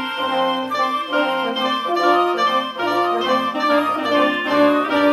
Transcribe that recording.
(no speech)